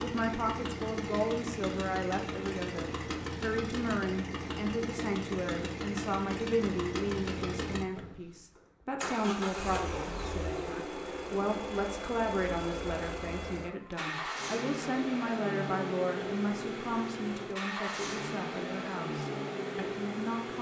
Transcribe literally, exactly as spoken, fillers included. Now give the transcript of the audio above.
With my pockets full of gold and silver, I left the regatta, hurried to Meran, entered the sanctuary, and saw my divinity leaning against the mantelpiece. "That sounds more probable," said Egbert. "Well, let's collaborate on this letter, thanks, and get it done. I will send you my letter by Lord, unless you promise me to go and fetch it yourself at her house. I cannot